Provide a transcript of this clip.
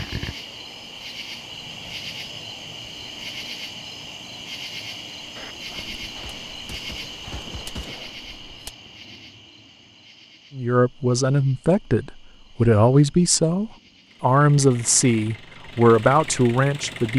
Europe was uninfected. Would it always be so? Arms of the sea were about to wrench the